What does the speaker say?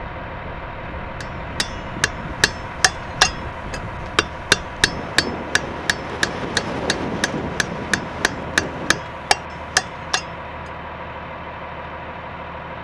(no speech)